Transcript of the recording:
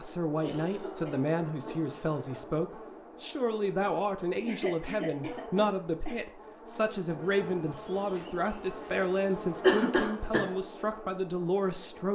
"Sir White Knight," said the man, whose tears fell as he spoke, "surely thou art an angel of heaven, not of the pit. Such as have raved and slaughtered throughout this fair land since good King Pellam was struck by the Dolorous Stroke.